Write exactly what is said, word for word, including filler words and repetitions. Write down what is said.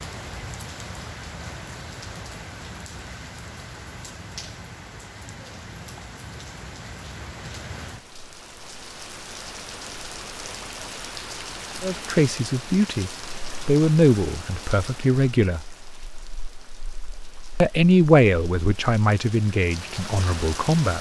There were traces of beauty. They were noble and perfectly regular. Was there any whale with which I might have engaged in honourable combat?